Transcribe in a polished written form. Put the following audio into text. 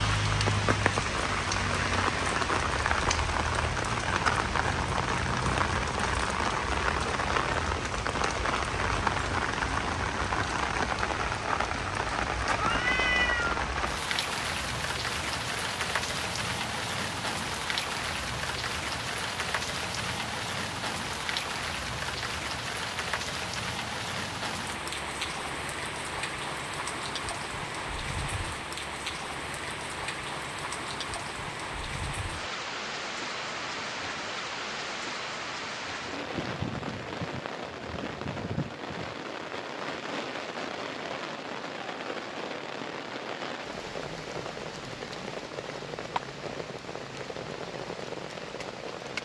(no speech)